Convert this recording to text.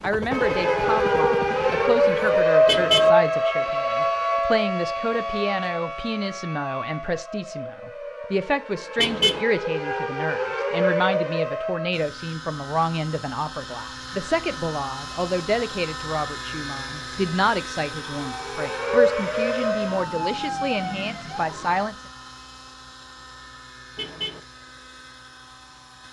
I remember David Koploff, a close interpreter of certain sides of Chopin, playing this coda piano, pianissimo, and prestissimo. The effect was strangely irritating to the nerves, and reminded me of a tornado seen from the wrong end of an opera glass. The second ballade, although dedicated to Robert Schumann, did not excite his warmth of praise. First confusion be more deliciously enhanced by silence